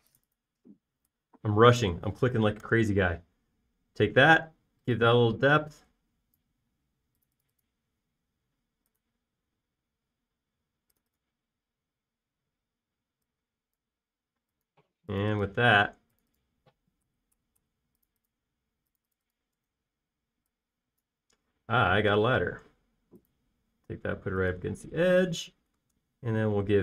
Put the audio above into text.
I'm rushing. I'm clicking like a crazy guy. Take that, give that a little depth. And with that, I got a ladder. Take that, put it right up against the edge, and then we'll give